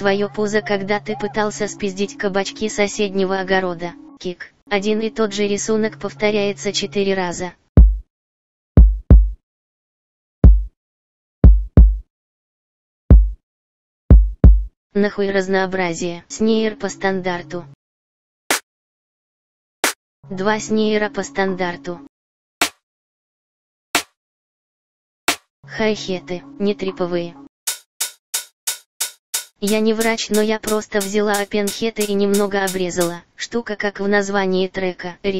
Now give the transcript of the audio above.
твое пузо, когда ты пытался спиздить кабачки соседнего огорода. Кик. Один и тот же рисунок повторяется 4 раза. Нахуй разнообразие. Снейр по стандарту. 2 снейра по стандарту. Хай-хеты, не триповые. Я не врач, но я просто взяла опенхеты и немного обрезала. Штука как в названии трека.